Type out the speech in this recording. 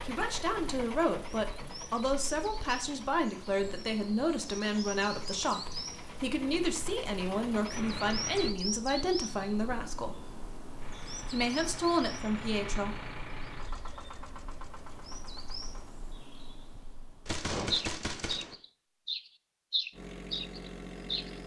He rushed out into the road, but although several passers-by declared that they had noticed a man run out of the shop, he could neither see anyone nor could he find any means of identifying the rascal. He may have stolen it from Pietro.